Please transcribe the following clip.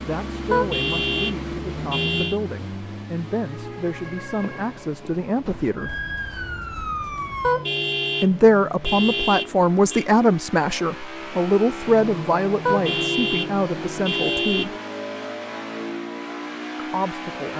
That stairway must lead to the top of the building, and thence there should be some access to the amphitheater. And there, upon the platform, was the Atom Smasher, a little thread of violet light seeping out of the central tube. Obstacle